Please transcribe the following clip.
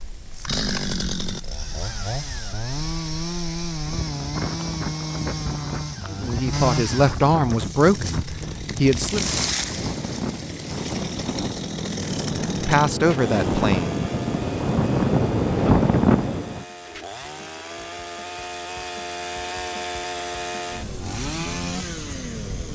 He thought his left arm was broken. He had slipped passed over that plane.